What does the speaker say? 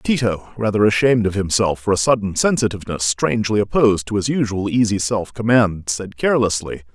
Tito, rather ashamed of himself for a sudden sensitiveness strangely opposed to his usual easy self-command, said carelessly,